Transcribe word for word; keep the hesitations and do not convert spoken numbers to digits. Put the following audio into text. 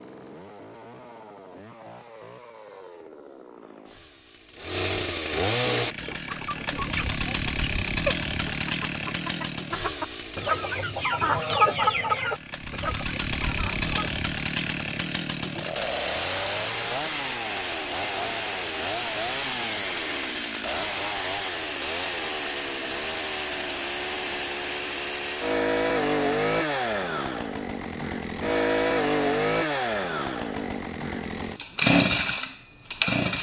(no speech)